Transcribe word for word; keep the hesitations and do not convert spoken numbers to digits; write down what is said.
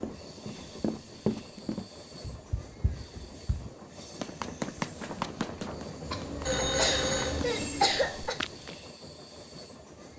(no speech)